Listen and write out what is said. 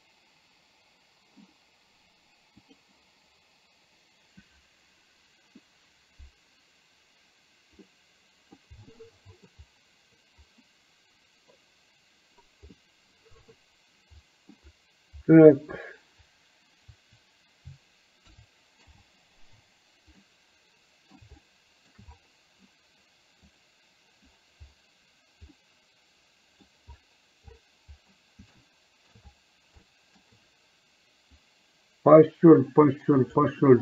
Так. Пошел.